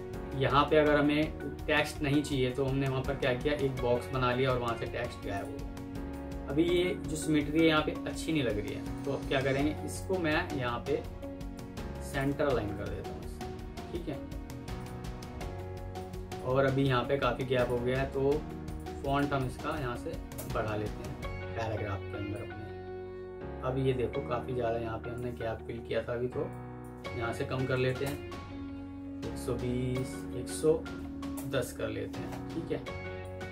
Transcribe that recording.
यहाँ पे अगर हमें टेक्स्ट नहीं चाहिए तो हमने वहाँ पर क्या किया, एक बॉक्स बना लिया और वहाँ से टेक्स्ट गायब हो गया। अभी ये जो सिमेट्री है यहाँ पे अच्छी नहीं लग रही है, तो अब क्या करेंगे, इसको मैं यहाँ पे सेंटर लाइन कर देता हूँ, ठीक है। और अभी यहाँ पे काफ़ी गैप हो गया है, तो फॉन्ट हम इसका यहाँ से बढ़ा लेते हैं पैराग्राफ के अंदर अपने। अब ये देखो काफ़ी ज़्यादा यहाँ पे हमने गैप फिल किया था अभी, तो यहाँ से कम कर लेते हैं, 120 110 कर लेते हैं, ठीक है।